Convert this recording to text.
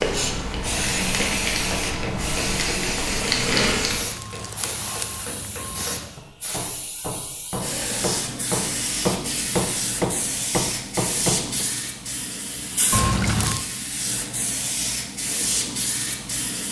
(no speech)